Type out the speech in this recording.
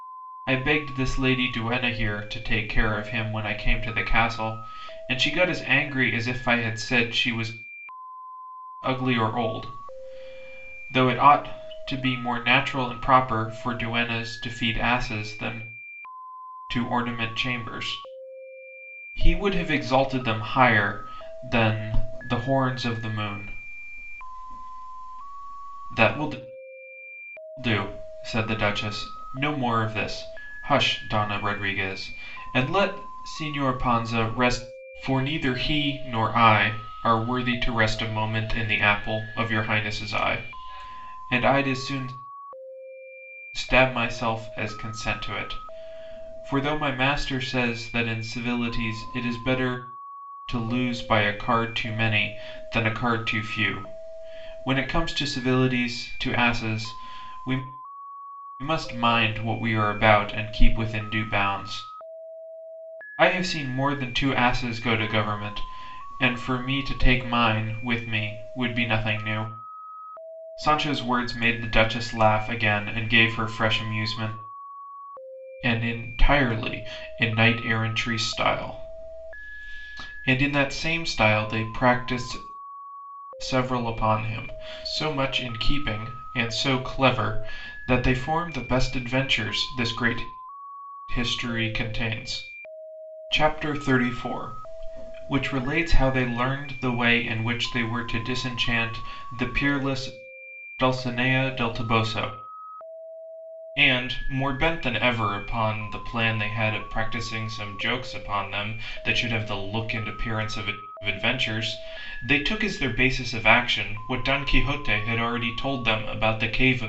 I begged this Lady Duenna here to take care of him when I came to the castle, and she got as angry as if I had said she was ugly or old, though it ought to be more natural and proper for duennas to feed asses than to ornament chambers. He would have exalted them higher than the horns of the moon. That will do, said the Duchess. No more of this. Hush, Donna Rodriguez, and let Signor Panza rest, for neither he nor I are worthy to rest a moment in the apple of your Highness's eye, and I'd as soon stab myself as consent to it. For though my master says that in civilities it is better to lose by a card too many than a card too few, when it comes to civilities to asses, we must mind what we are about and keep within due bounds. I have seen more than 2 asses go to government, and for me to take mine with me would be nothing new. Sancho's words made the Duchess laugh again and gave her fresh amusement, and entirely in knight-errantry style. And in that same style they practised several upon him, so much in keeping, and so clever, that they formed the best adventures this great history contains. Chapter 34, which relates how they learned the way in which they were to disenchant the peerless Dulcinea del Toboso, and, more bent than ever upon the plan they had of practising some jokes upon them that should have the look and appearance of adventures, they took as their basis of action what Don Quixote had already told them about the cave